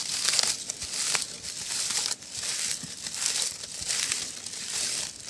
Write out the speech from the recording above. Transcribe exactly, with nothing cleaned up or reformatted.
(no speech)